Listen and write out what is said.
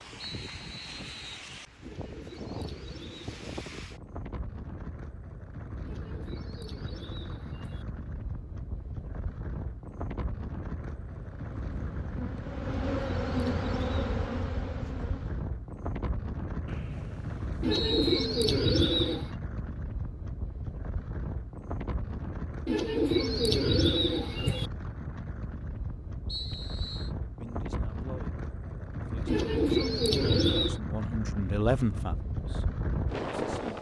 Wind is now blowing 111 fathoms.